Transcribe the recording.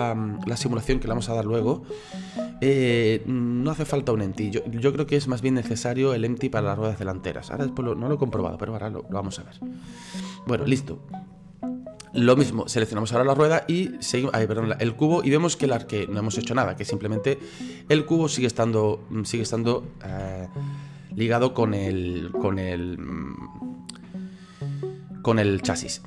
la simulación que le vamos a dar luego, no hace falta un empty. Yo creo que es más bien necesario el empty para las ruedas delanteras. Ahora después no lo he comprobado, pero ahora lo vamos a ver. Bueno, listo. Lo mismo, seleccionamos ahora la rueda y seguimos, el cubo, y vemos que no hemos hecho nada, que simplemente el cubo sigue estando ligado con el chasis.